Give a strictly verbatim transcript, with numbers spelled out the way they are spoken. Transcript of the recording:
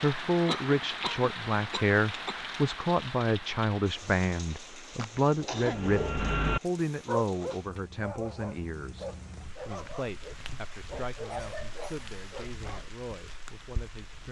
Her full, rich, short black hair was caught by a childish band of blood-red ribbon, holding it low over her temples and ears. The plate, after striking out, he stood there gazing at Roy with one of his